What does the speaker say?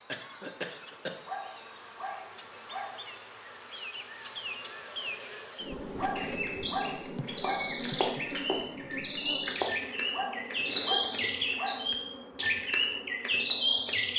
(no speech)